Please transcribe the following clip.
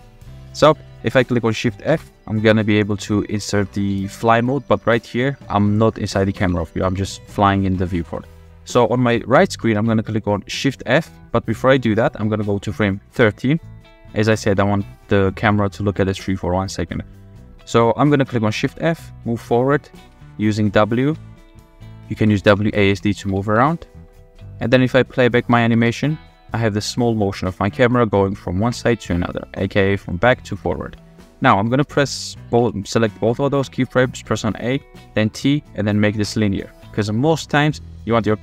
So if I click on Shift F, I'm gonna be able to insert the fly mode, but right here, I'm not inside the camera view, I'm just flying in the viewport. So on my right screen, I'm gonna click on Shift F, but before I do that, I'm gonna go to frame 13. As I said, I want the camera to look at this tree for 1 second. So I'm gonna click on Shift F, move forward, using W. You can use WASD to move around. And then if I play back my animation, I have the small motion of my camera going from one side to another, aka from back to forward. Now I'm gonna select both of those keyframes, press on A, then T, and then make this linear. Because most times you want your